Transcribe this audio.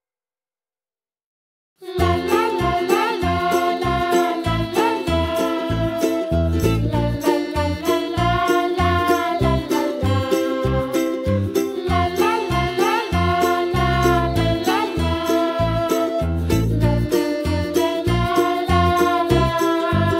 (no speech)